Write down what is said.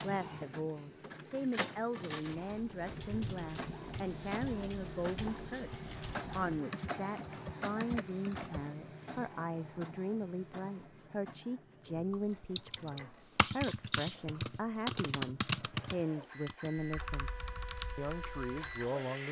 laughed the dwarf, came an elderly man dressed in black, and carrying a golden perch, on which sat a fine green parrot. Her eyes were dreamily bright, her cheeks genuine peach blossoms, her expression a happy one, tinged with reminiscence. Young trees grew along the